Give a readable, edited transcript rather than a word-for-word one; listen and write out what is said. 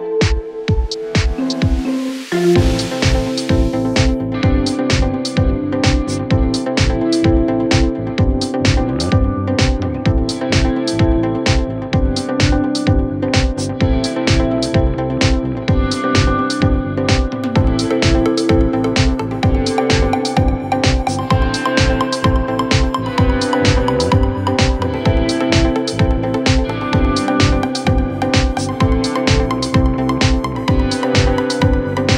(no speech)